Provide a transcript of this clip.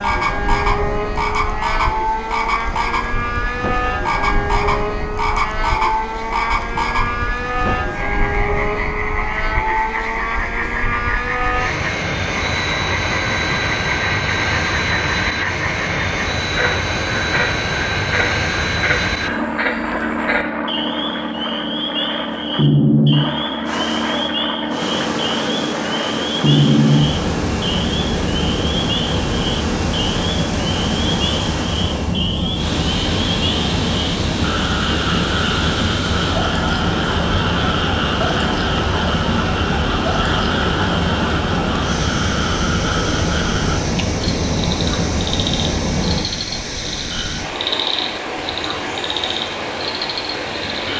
(no speech)